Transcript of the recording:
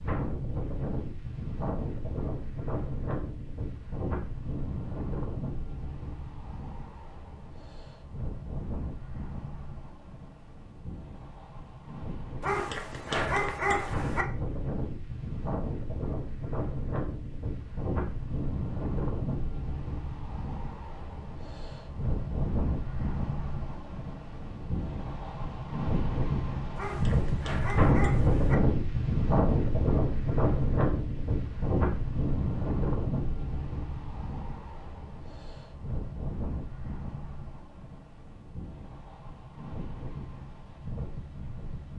(no speech)